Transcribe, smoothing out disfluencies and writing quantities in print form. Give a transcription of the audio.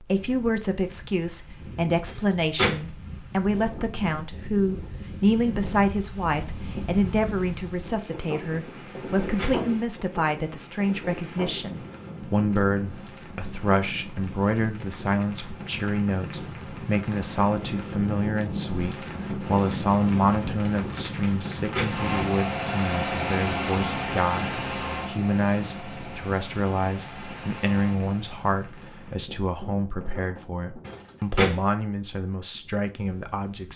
A few words of excuse and explanation, and we left the count, who, kneeling beside his wife and endeavouring to resuscitate her, was completely mystified at the strange recognition. One bird, a thrush, embroidered the silence with cheery notes, making the solitude familiar and sweet, while the solemn monotone of the stream sickened through the woods seemed like the very voice of God, humanized, terrestrialized, and entering one's heart as to a home prepared for it. Temple monuments are the most striking of the objects